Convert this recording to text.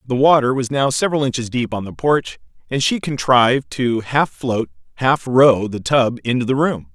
The water was now several inches deep on the porch, and she contrived to half float, half row the tub into the room.